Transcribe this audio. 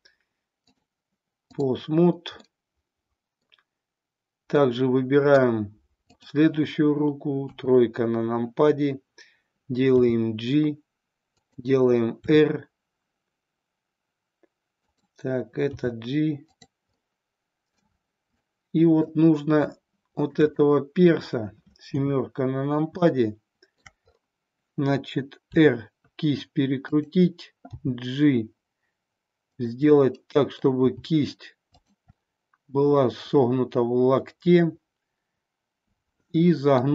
ProSmooth. Также выбираем следующую руку, тройка на нампаде, делаем G, делаем R. Так, это G. И вот нужно вот этого перса, семерка на нампаде, значит R кисть перекрутить, G сделать так, чтобы кисть была согнута в локте и загнуть